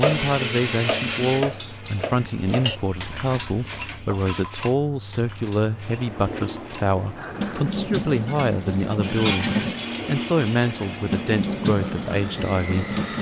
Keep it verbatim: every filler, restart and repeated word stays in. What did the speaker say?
One part of these ancient walls, and fronting an inner court of the castle, arose a tall, circular, heavy buttressed tower, considerably higher than the other buildings, and so mantled with a dense growth of aged ivy